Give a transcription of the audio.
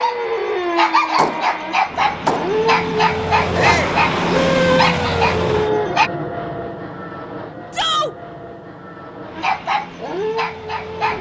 Hey! No!